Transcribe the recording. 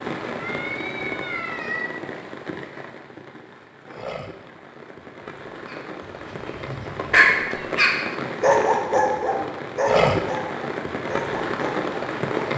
(no speech)